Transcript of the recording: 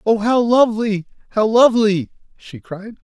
"Oh, how lovely! How lovely!" she cried.